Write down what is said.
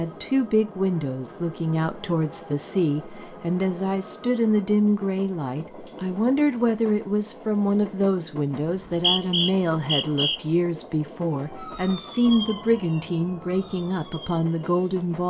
had 2 big windows looking out towards the sea, and as I stood in the dim gray light, I wondered whether it was from one of those windows that Adam Mayle had looked years before and seen the brigantine breaking up upon the golden ball.